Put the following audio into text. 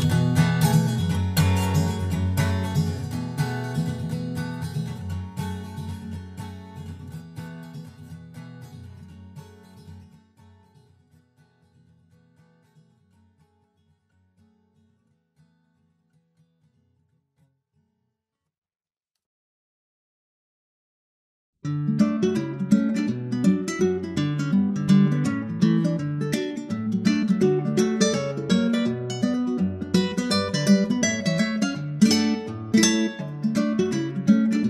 (no speech)